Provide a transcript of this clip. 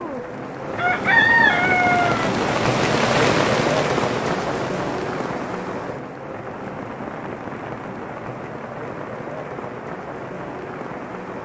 (no speech)